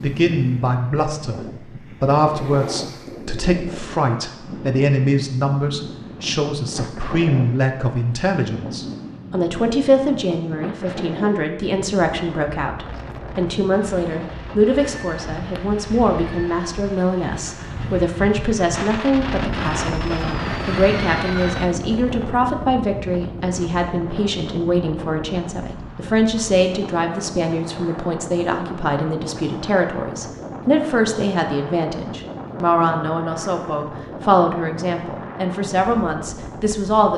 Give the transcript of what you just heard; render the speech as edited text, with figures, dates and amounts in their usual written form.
begin by bluster, but afterwards to take fright at the enemy's numbers shows a supreme lack of intelligence. On the 25th of January, 1500, the insurrection broke out, and 2 months later, Ludovic Sforza had once more become master of Milaness, where the French possessed nothing but the castle of Milan. The great captain was as eager to profit by victory as he had been patient in waiting for a chance of it. The French essayed to drive the Spaniards from the points they had occupied in the disputed territories, and at first they had the advantage. Marano and Osopo followed her example, and for several months this was all that